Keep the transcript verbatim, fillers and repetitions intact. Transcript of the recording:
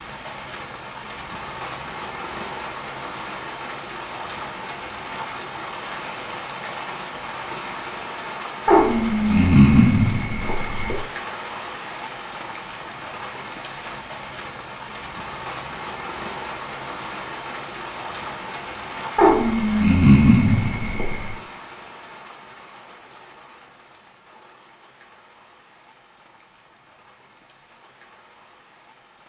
(no speech)